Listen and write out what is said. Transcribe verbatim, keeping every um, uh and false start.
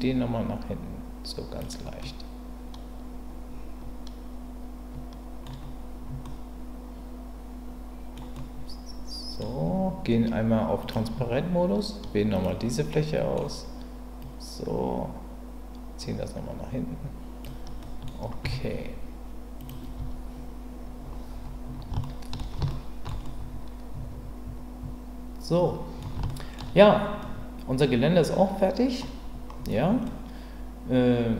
den nochmal nach hinten, so ganz leicht. So, gehen einmal auf Transparentmodus, wählen nochmal diese Fläche aus. So, ziehen das nochmal nach hinten. Okay. So, ja, unser Gelände ist auch fertig. Ja, äh,